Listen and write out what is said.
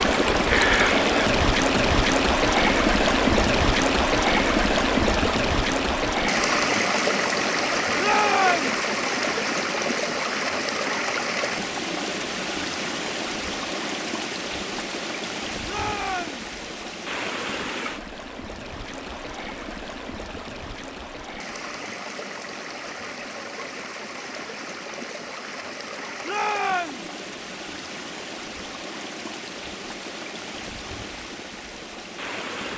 (no speech)